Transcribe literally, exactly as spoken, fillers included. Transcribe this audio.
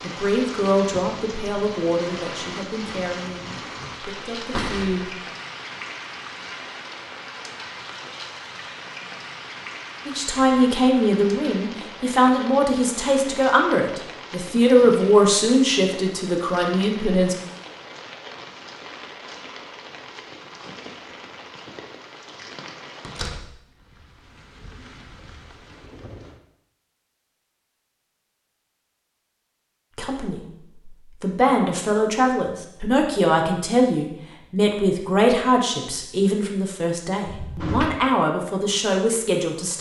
The brave girl dropped the pail of water that she had been carrying, picked up the food, Each time he came near the ring, he found it more to his taste to go under it. The theatre of war soon shifted to the Crimean Peninsula. Company, the band of fellow travellers. Pinocchio, I can tell you, met with great hardships even from the first day. One hour before the show was scheduled to start.